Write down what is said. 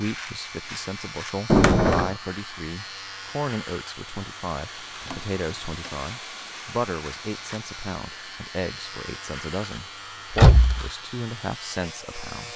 Wheat was 50 cents a bushel, rye 33, corn and oats were 25, potatoes 25, butter was 8 cents a pound, and eggs were 8 cents a dozen. Pork was 2.5 cents a pound.